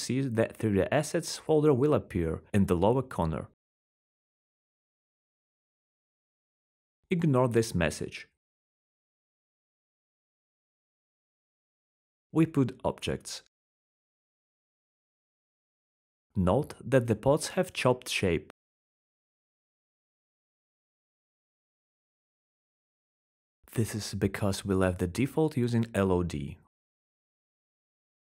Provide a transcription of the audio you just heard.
see that 3D Assets folder will appear in the lower corner. Ignore this message. We put objects. Note that the pods have chopped shape. This is because we left the default using LOD.